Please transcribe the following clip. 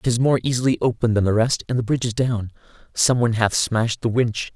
'Tis more easily opened than the rest, and the bridge is down. Someone hath smashed the winch.